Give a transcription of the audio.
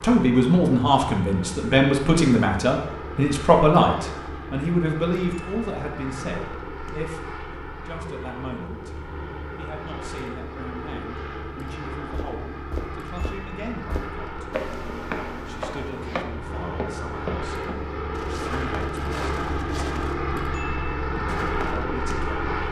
Toby was more than half convinced that Ben was putting the matter in its proper light, and he would have believed all that had been said if, just at that moment, he had not seen that brown hand reaching through the hole to clutch him again by the coat. She stood looking from the far end sideways.